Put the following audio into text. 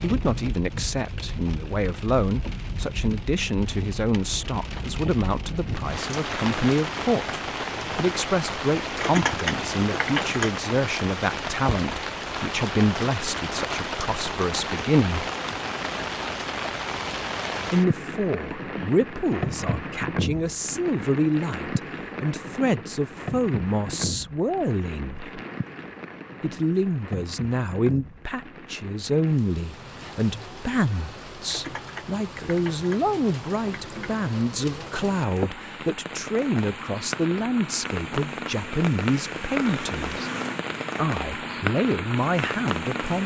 He would not even accept, in the way of loan, such an addition to his own stock as would amount to the price of a company of port, but expressed great confidence in the future exertion of that talent which had been blessed with such a prosperous beginning. In the fore, ripples are catching a silvery light, and threads of foam are swirling. It lingers now in patches only, and bands, like those long bright bands of cloud that train across the landscape of Japanese painters. I, laying my hand upon